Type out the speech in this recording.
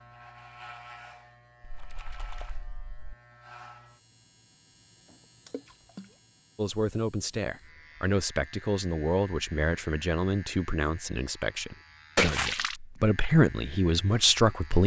Is worth an open stare. Are no spectacles in the world which merit from a gentleman too pronounced an inspection. But apparently he was much struck with